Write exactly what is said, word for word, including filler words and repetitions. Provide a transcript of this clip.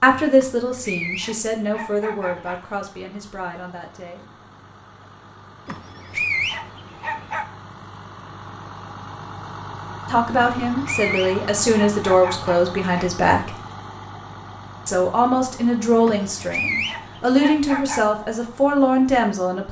After this little scene she said no further word about Crosbie and his bride on that day. "Talk about him?" said Lily, as soon as the door was closed behind his back. So almost in a drolling strain, alluding to herself as a forlorn damsel in a